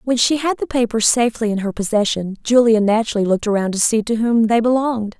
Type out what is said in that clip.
When she had the papers safely in her possession, Julia naturally looked around to see to whom they belonged.